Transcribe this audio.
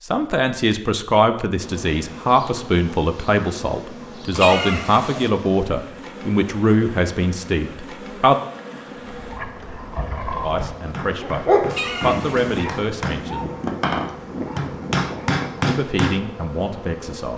Some fanciers prescribe for this disease half a spoonful of table salt, dissolved in half a gill of water in which rue has been steeped. Ice and fresh butter, but the remedy first mentioned, overfeeding and want of exercise.